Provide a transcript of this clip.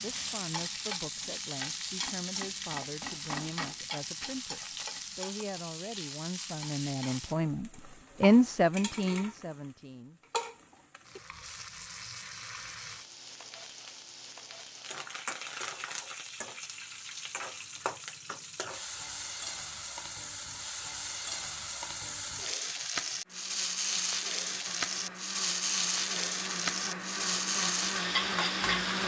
This fondness for books at length determined his father to bring him up as a printer, though he had already one son in that employment. In 1717,